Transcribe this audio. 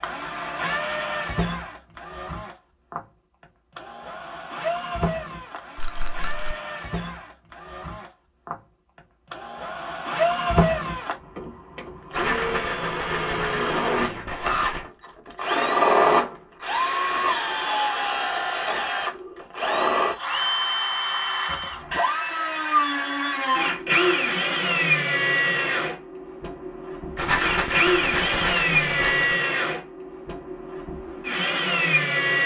(no speech)